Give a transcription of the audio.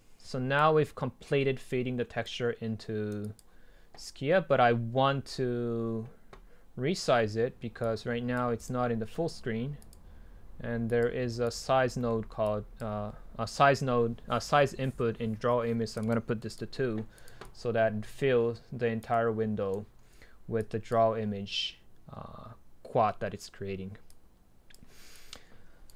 So now we've completed feeding the texture into Skia, but I want to resize it because right now it's not in the full screen, and there is a size node called size input in draw image. So I'm going to put this to 2 so that it fills the entire window with the draw image quad that it's creating.